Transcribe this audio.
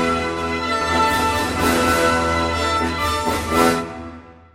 (no speech)